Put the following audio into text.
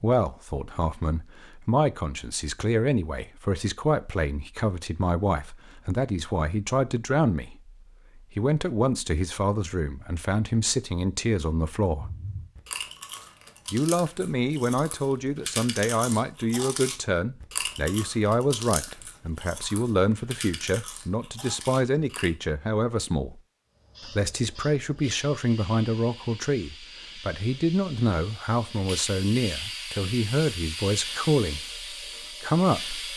Well, thought Halfman, my conscience is clear anyway, for it is quite plain he coveted my wife, and that is why he tried to drown me. He went at once to his father's room and found him sitting in tears on the floor. You laughed at me when I told you that some day I might do you a good turn. Now you see I was right, and perhaps you will learn for the future not to despise any creature, however small, lest his prey should be sheltering behind a rock or tree. But he did not know Halfman was so near till he heard his voice calling, Come up,